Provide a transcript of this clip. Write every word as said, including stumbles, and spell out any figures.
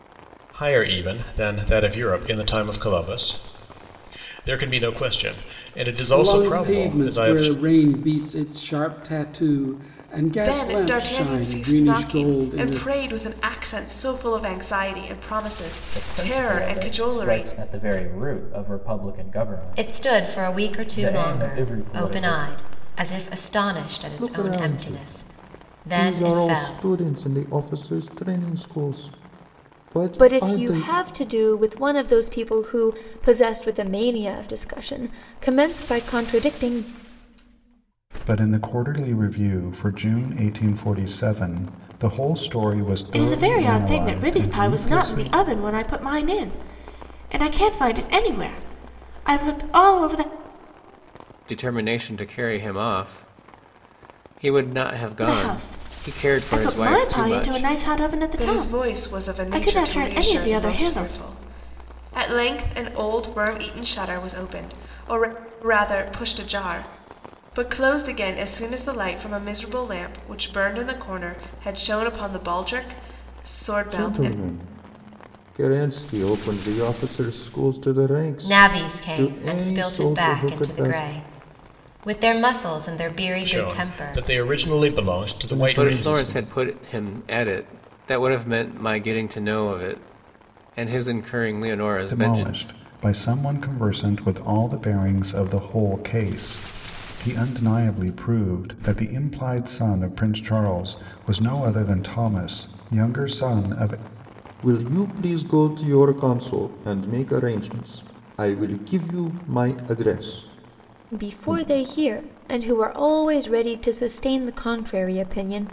higher even than that of Europe in the time of Columbus. There can be no question, and it is also probable, as I have where rain beats its sharp tattoo, and gas then lamps D'Artagnan ceased knocking, and prayed with an accent so full of anxiety and promises, terror and cajolery. At the very root of Republican government. It stood for a week or two the longer, open-eyed, as if astonished at its Look own emptiness. Then These it are all fell. Students in the officers' training schools. But, but if you they... have to do with one of those people who, possessed with a mania of discussion, commence by contradicting... But in the Quarterly Review for June eighteen forty-seven, the whole story was... It is a very odd thing that Riddy's pie was not in the oven when I put mine in. And I can't find it anywhere. I've looked all over the... Determination to carry him off. He would not have gone. The house. He cared for I his wife too much. I put my pie into a nice hot oven at the but top. His voice was of a nature I could not find any of the other handles. At length, an old worm-eaten shutter was opened, or rather pushed ajar, but closed again as soon as the light from a miserable lamp which burned in the corner had shone upon the baldric, sword belt, and... Kerensky opened the officers' schools to the ranks. Navvies came and spilt it back into the grey. With their muscles and their beery good temper. That they originally belonged to the White Rings. But if Lawrence had put him at it, that would have meant my getting to know of it, and his incurring Leonora's vengeance. Demolished by someone conversant with all the bearings of the whole case. He undeniably proved that the implied son of Prince Charles was no other than Thomas, younger son of... Will you please go to your consul and make arrangements? I will give you my address. Before they hear, and who are always ready to sustain the contrary opinion,